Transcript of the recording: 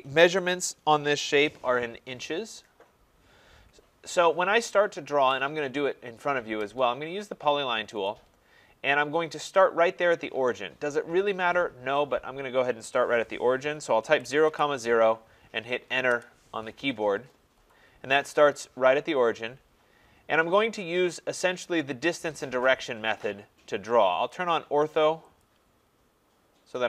Measurements on this shape are in inches. So when I start to draw, and I'm going to do it in front of you as well, I'm going to use the polyline tool, and I'm going to start right there at the origin. Does it really matter? No, but I'm going to go ahead and start right at the origin. So I'll type 0, 0 and hit enter on the keyboard, and that starts right at the origin. And I'm going to use essentially the distance and direction method to draw. I'll turn on ortho so that